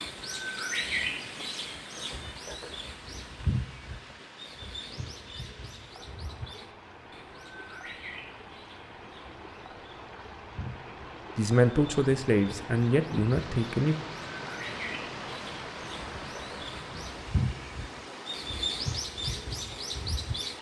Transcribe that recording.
These men took so their slaves, and yet do not take any.